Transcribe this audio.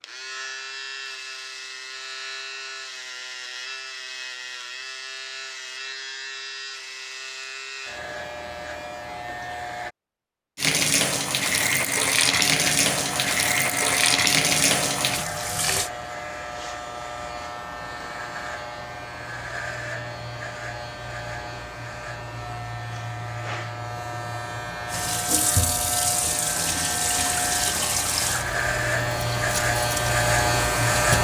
(no speech)